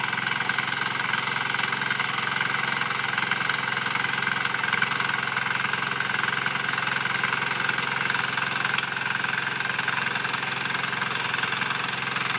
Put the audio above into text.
(no speech)